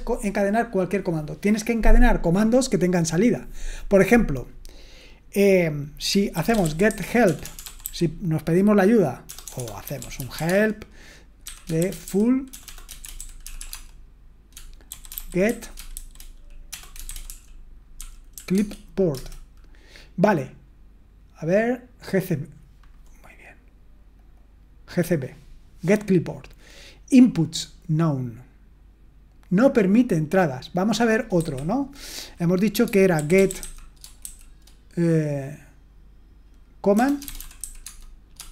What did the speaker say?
encadenar cualquier comando. Tienes que encadenar comandos que tengan salida. Por ejemplo, si hacemos get help, si nos pedimos la ayuda, o hacemos un help de full get clipboard. Vale, a ver, GCB, muy bien, GCB, get clipboard, inputs known, no permite entradas. Vamos a ver otro, ¿no? Hemos dicho que era get command